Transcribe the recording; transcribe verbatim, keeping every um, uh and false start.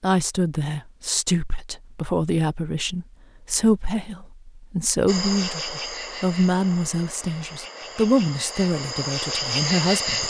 I stood there, stupid, before the apparition, so pale and so beautiful, of Mademoiselle Stangerson. The woman is thoroughly devoted to me and her husband.